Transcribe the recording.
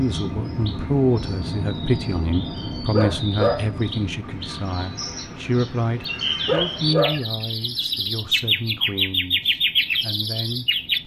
Hazel implored her to have pity on him, promising her everything she could desire. She replied, "Give me the eyes of your 7 queens, and then